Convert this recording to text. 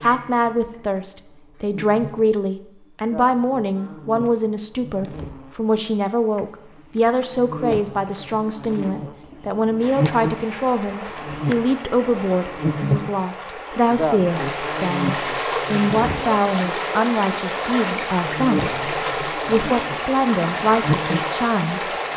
Half mad with thirst, they drank greedily, and by morning one was in a stupor, from which he never woke, the other so crazed by the strong stimulant that when Emil tried to control him, he leaped overboard and was lost. Thou seest, then, in what foulness unrighteous deeds are sunk, with what splendor righteousness shines.